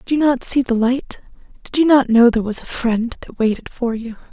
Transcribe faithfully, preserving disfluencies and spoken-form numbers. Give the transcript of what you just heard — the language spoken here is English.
Did you not see the light? Did you not know there was a friend that waited for you?